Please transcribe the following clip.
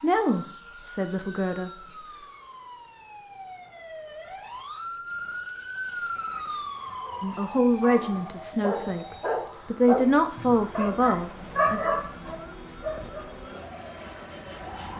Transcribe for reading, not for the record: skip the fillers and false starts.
"No," said little Gerda. A whole regiment of snowflakes, but they did not fall from above.